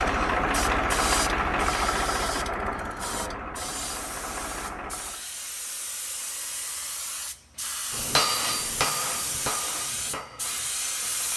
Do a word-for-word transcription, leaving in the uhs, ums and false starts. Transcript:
(no speech)